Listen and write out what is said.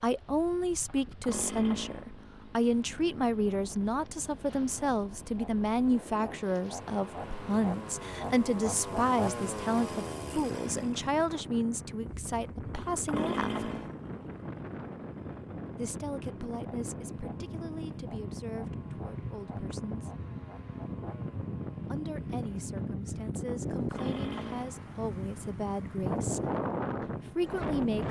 I only speak to censure. I entreat my readers not to suffer themselves to be the manufacturers of puns, and to despise this talent of fools and childish means to excite a passing laugh. This delicate politeness is particularly to be observed toward old persons. Under any circumstances, complaining has always a bad grace. Frequently make